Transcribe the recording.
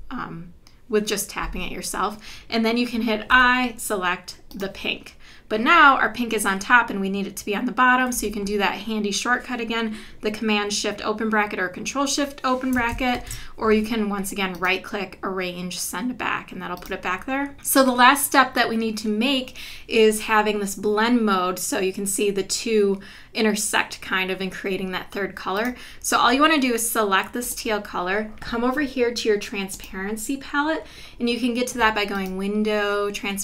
with just tapping it yourself. And then you can hit I, select the pink. But now our pink is on top and we need it to be on the bottom, so you can do that handy shortcut again, the Command Shift open bracket or Control Shift open bracket, or you can once again right click, arrange, send back, and that'll put it back there. So the last step that we need to make is having this blend mode so you can see the two intersect kind of and creating that third color. So all you want to do is select this teal color, come over here to your transparency palette, and you can get to that by going Window, Transparency,